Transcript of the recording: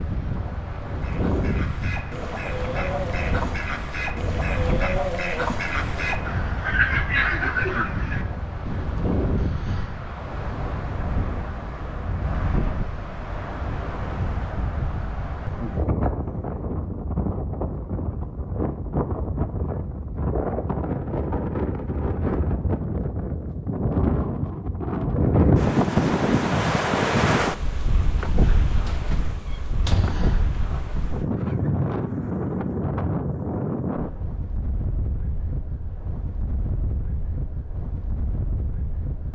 (no speech)